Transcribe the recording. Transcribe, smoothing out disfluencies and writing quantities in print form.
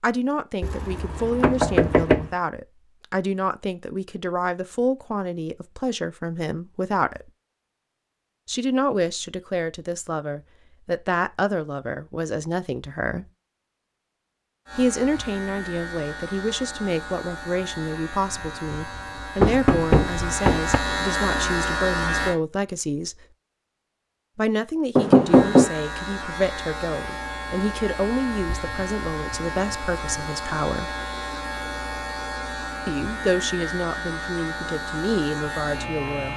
I do not think that we could fully understand Fielding without it. I do not think that we could derive the full quantity of pleasure from him without it. She did not wish to declare to this lover that that other lover was as nothing to her. He has entertained an idea of late that he wishes to make what reparation may be possible to me, and therefore, as he says, does not choose to burden his will with legacies. By nothing that he could do or say could he prevent her going, and he could only use the present moment to the best purpose in his power. Though she has not been communicative to me in regard to your royal